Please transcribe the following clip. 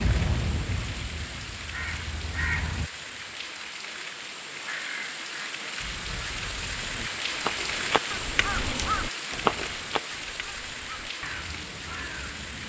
(no speech)